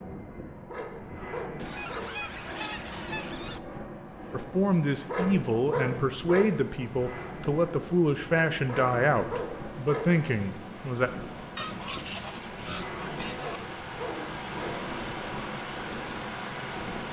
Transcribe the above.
Perform this evil and persuade the people to let the foolish fashion die out. But thinking, was that...